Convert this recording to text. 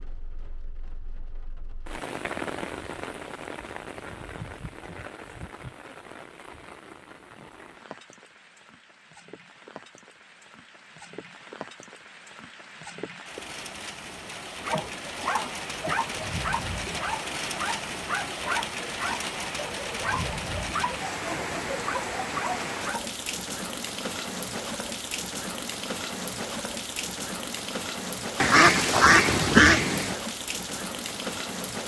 (no speech)